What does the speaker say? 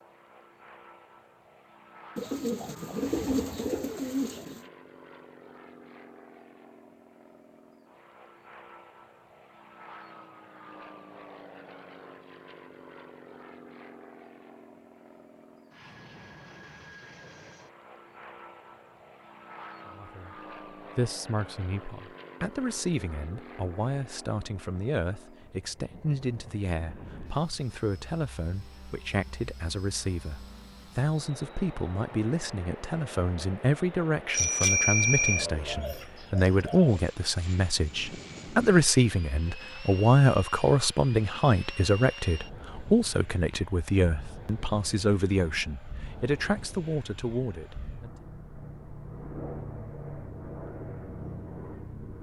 This marks an epoch. At the receiving end, a wire starting from the Earth extended into the air, passing through a telephone which acted as a receiver. Thousands of people might be listening at telephones in every direction from the transmitting station, and they would all get the same message. At the receiving end, a wire of corresponding height is erected, also connected with the Earth, and passes over the ocean. It attracts the water toward it.